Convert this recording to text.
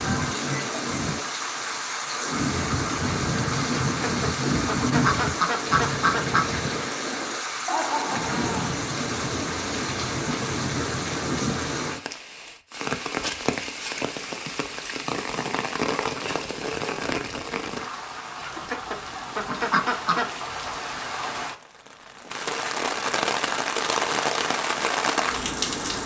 (no speech)